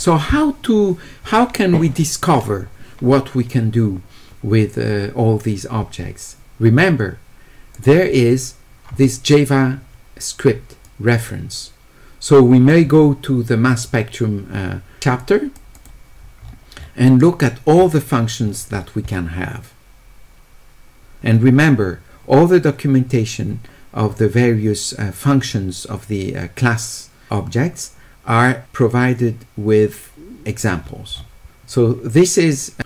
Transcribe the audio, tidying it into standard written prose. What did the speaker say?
So how can we discover what we can do with all these objects? Remember, there is this JavaScript reference. So we may go to the mass spectrum chapter and look at all the functions that we can have. And remember, all the documentation of the various functions of the class objects are provided with examples. So this is